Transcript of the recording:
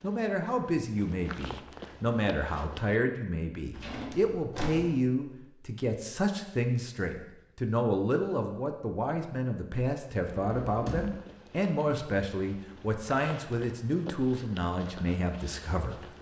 No matter how busy you may be, no matter how tired you may be, it will pay you to get such things straight, to know a little of what the wise men of the past have thought about them, and more especially what science with its new tools of knowledge may have discovered.